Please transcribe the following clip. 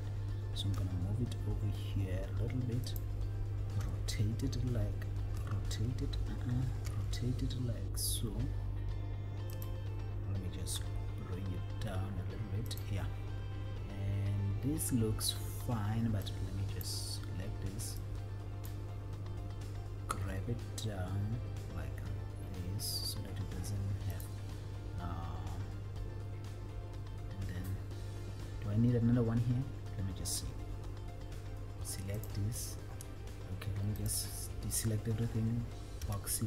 So I'm gonna move it over here a little bit, rotate it like so. Let me just bring it down a little bit. Yeah, and this looks fine, but let me just select this, grab it down like this so that it doesn't have and then do I need another one here? Let me just see, select this. Okay, let me just deselect everything, box it